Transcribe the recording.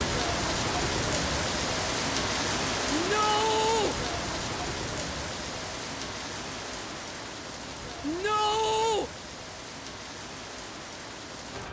No! No!